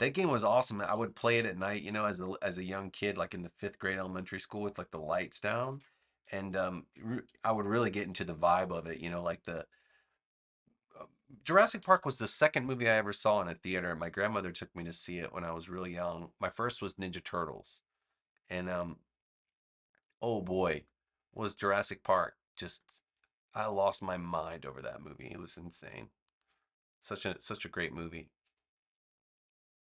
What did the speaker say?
That game was awesome. I would play it at night, you know, as a young kid, like in the 5th grade elementary school with like the lights down. And I would really get into the vibe of it, you know, like the Jurassic Park was the second movie I ever saw in a theater. My grandmother took me to see it when I was really young. My first was Ninja Turtles. And oh boy, was Jurassic Park just, I lost my mind over that movie. It was insane. Such a great movie.